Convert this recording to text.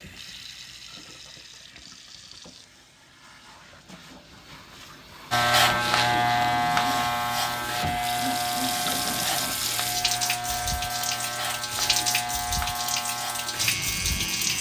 (no speech)